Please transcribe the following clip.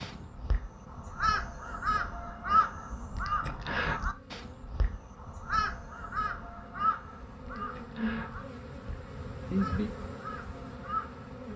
He's